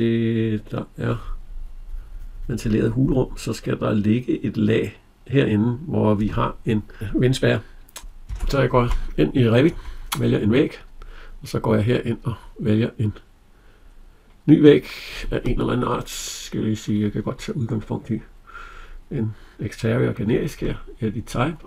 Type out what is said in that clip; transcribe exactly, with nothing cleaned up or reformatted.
der er ventileret hulrum, så skal der ligge et lag herinde, hvor vi har en vindspærre. Så jeg går ind i Revit, vælger en væg, og så går jeg her ind og vælger en ny væg af en eller anden art. Skal jeg sige, jeg kan godt tage udgangspunkt i en exterior generisk her, edit type,